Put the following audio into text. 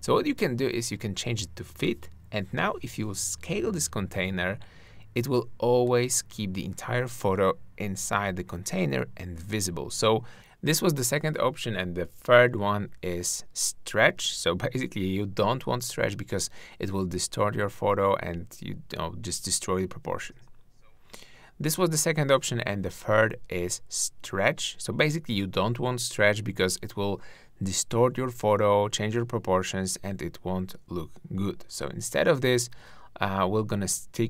So what you can do is you can change it to fit, and now if you scale this container, it will always keep the entire photo inside the container and visible. So this was the second option, and the third one is stretch. So basically you don't want stretch because it will distort your photo and just destroy the proportion. This was the second option, and the third is stretch. So basically you don't want stretch because it will distort your photo, change your proportions, and it won't look good. So instead of this, we're gonna stick